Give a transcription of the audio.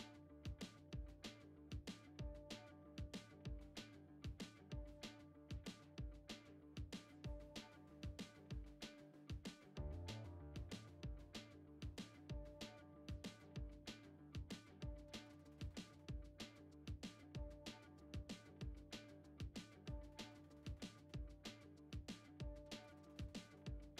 (no speech)